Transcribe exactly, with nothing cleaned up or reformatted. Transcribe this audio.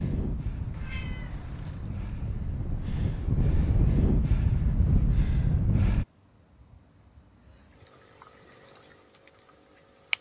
(no speech)